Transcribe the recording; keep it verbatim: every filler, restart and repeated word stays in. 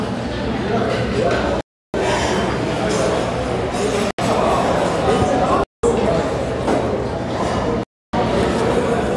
(no speech)